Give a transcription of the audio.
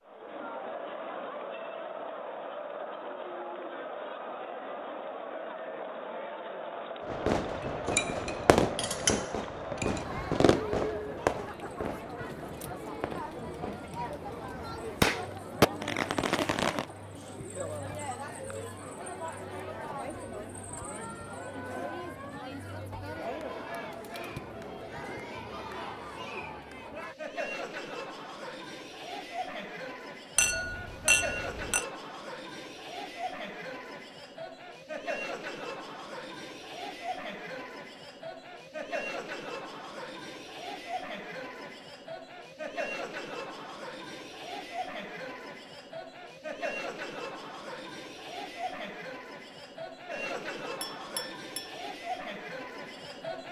(no speech)